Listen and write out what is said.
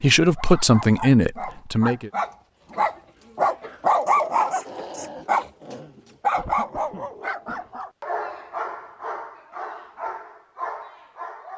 He should have put something in it to make it...